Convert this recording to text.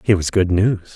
It was good news.